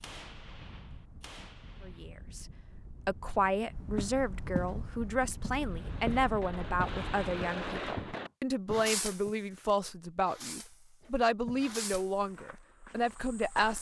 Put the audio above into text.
For years. A quiet, reserved girl who dressed plainly and never went about with other young people. I'm to blame for believing falsehoods about you, but I believe them no longer, and I've come to ask